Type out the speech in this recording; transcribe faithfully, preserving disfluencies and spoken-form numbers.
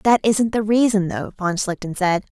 That isn't the reason, though, von Schlichten said.